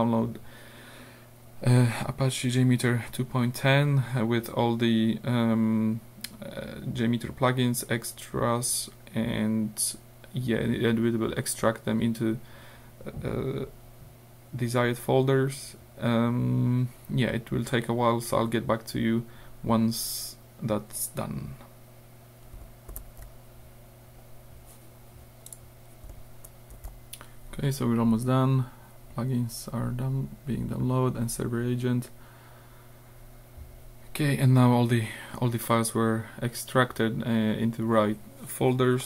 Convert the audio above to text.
download Apache JMeter 2.10 with all the JMeter plugins, extras, and we will extract them into desired folders. It will take a while, so I'll get back to you once that's done. Okay, so we're almost done. Plugins are done, being downloaded, and server agent. Okay, and now all the files were extracted into right folders.